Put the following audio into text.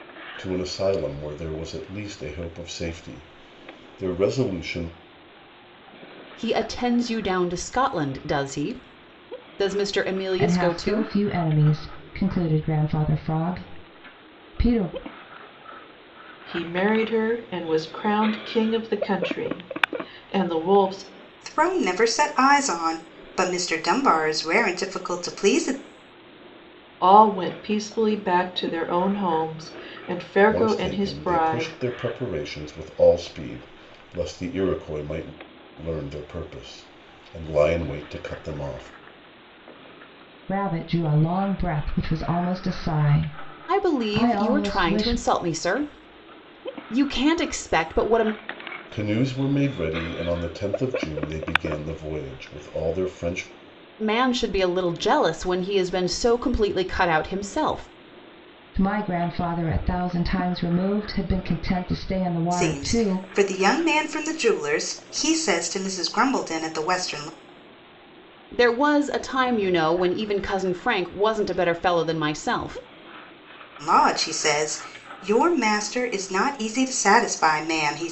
to an asylum where there was at least a hope of safety. Their resolution... He attends you down to Scotland, does he? Does Mr. Emilius go too? And have so few enemies, concluded Grandfather Frog. Peter... He married her and was crowned king of the country, and the wolves... Throne never set eyes on, but Mr. Dunbar is rare and difficult to please. All went peacefully back to their own homes, and Fergo and his bride... They pushed their preparations with all speed, lest the Iroquois might learn their purpose, and lie in wait to cut them off. Rabbit drew a long breath, which was almost a sigh. I believe you were trying to insult me, sir. You can't expect but what a... Canoes were made ready, and on the 10th of June they began the voyage, with all their French... Man should be a little jealous when he has been so completely cut out himself. My grandfather, 1,000 times removed, had been content to stay in the water, too. For the young man from the jeweler's, he says to Mrs. Grumbleton at the Western... There was a time, you know, when even Cousin Frank wasn't a better fellow than myself. Lodge, he says, your master is not easy to satisfy, ma'am, he